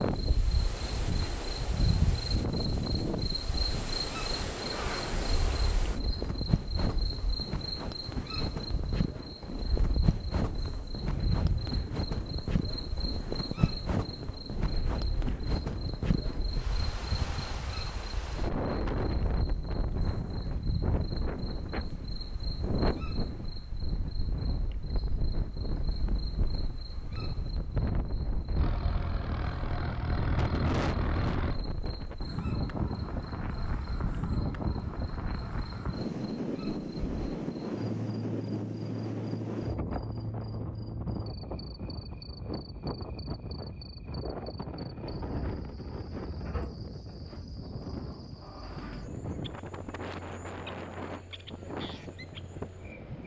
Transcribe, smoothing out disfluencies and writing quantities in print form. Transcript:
(no speech)